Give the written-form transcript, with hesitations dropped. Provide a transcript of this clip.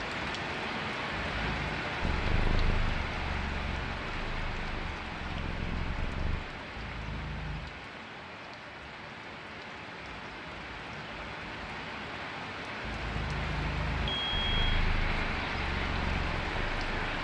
(no speech)